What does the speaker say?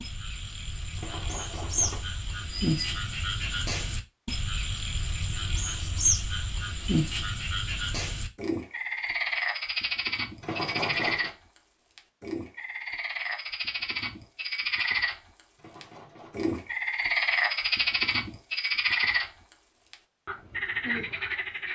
Mm, mm,